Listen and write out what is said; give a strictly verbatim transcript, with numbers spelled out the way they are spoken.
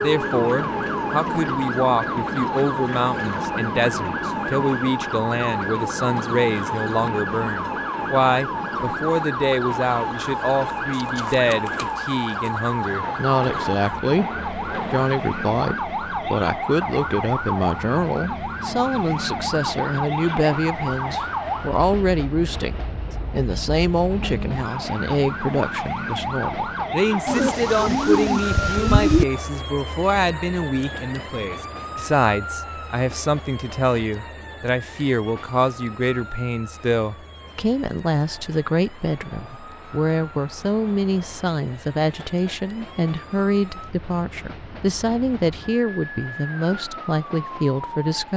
Therefore, how could we walk with you over mountains and deserts till we reached a land where the sun's rays no longer burn? Why, before the day was out, we should all three be dead of fatigue and hunger." "Not exactly," Johnny replied, "but I could look it up in my journal." Solomon's successor and a new bevy of hens were already roosting, and the same old chicken house and egg production was normal. "They insisted on putting me through my paces before I had been a week in the place. Besides, I have something to tell you that I fear will cause you greater pain still." Came at last to the great bedroom, where were so many signs of agitation and hurried departure. Deciding that here would be the most likely field for discovery,